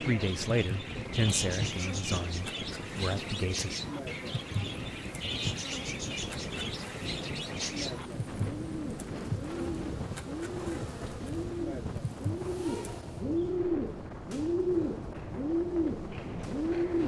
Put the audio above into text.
3 days later, Genseric and his army were at the gates of...